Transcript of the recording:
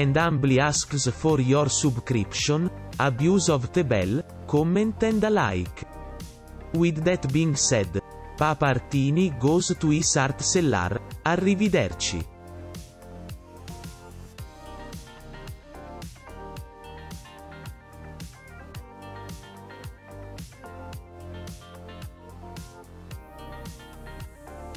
and humbly asks for your subscription, abuse of the bell, comment and a like. With that being said, Papartini goes to his art cellar. Arrivederci.